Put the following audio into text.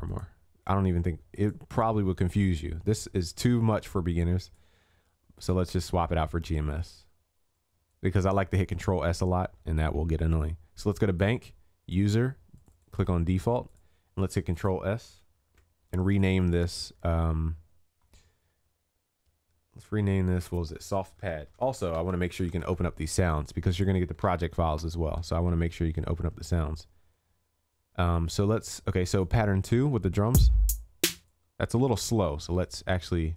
more. I don't even think it probably would confuse you. This is too much for beginners. So let's just swap it out for GMS because I like to hit Control S a lot and that will get annoying. So let's go to bank, user, click on default, and let's hit Control S and rename this. Let's rename this, what was it? SoftPad. Also, I want to make sure you can open up these sounds because you're going to get the project files as well. So I want to make sure you can open up the sounds. So pattern 2 with the drums. That's a little slow. So let's actually